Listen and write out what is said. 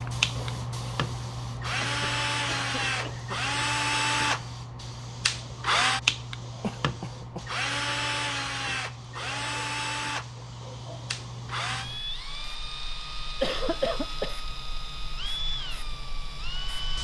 (no speech)